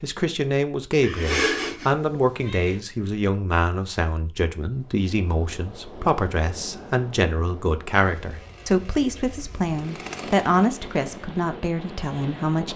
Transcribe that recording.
His Christian name was Gabriel, and on working days he was a young man of sound judgment, easy motions, proper dress, and general good character. So pleased with his plan that honest Chris could not bear to tell him how much